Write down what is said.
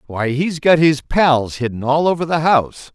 Why, he's got his pals hidden all over the house.